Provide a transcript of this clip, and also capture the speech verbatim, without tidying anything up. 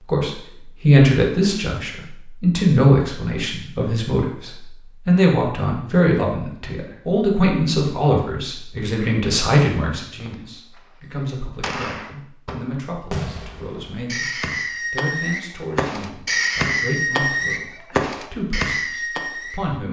Of course, he entered at this juncture into no explanation of his motives, and they walked on very lovingly together. Old acquaintance of Oliver's, exhibiting decided marks of genius, becomes a public character in the metropolis to Rose Maylie. There advanced towards the inn, by the great north road, two persons, upon whom